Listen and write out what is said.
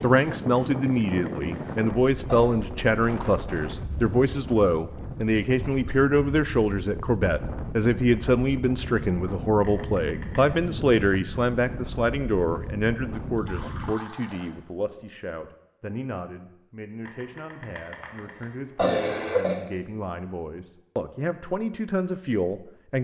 The ranks melted immediately, and the boys fell into chattering clusters, their voices low, and they occasionally peered over their shoulders at Corbett, as if he had suddenly been stricken with a horrible plague. 5 minutes later, he slammed back the sliding door and entered the quarters of 42D with a lusty shout. Then he nodded, made a notation on the pad, and returned to his position in the gaping line of boys. Look, you have 22 tons of fuel, and